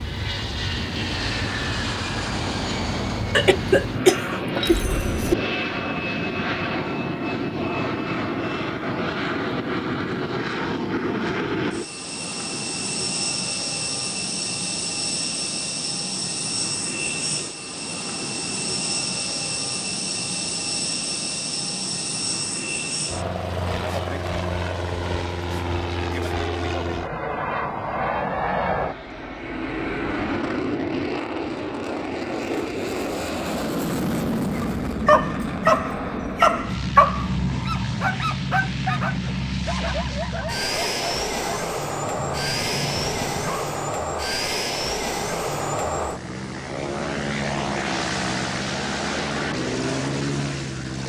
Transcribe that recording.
(no speech)